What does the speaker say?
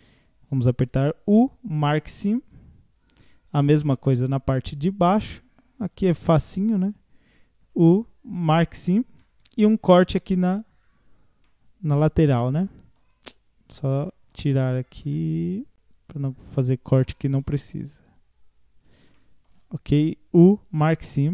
Vamos apertar o Mark-Sim. A mesma coisa na parte de baixo. Aqui é facinho, né? O Mark-Sim. E um corte aqui na lateral, né? Só tirar aqui para não fazer corte que não precisa. Ok? O Mark-Sim.